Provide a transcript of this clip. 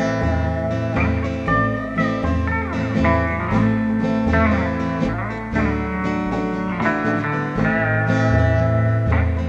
(no speech)